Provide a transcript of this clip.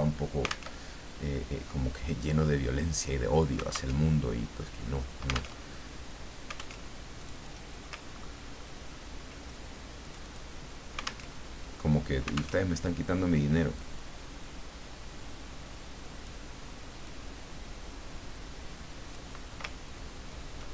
un poco como que lleno de violencia y de odio hacia el mundo, y pues que no. Como que ustedes me están quitando mi dinero.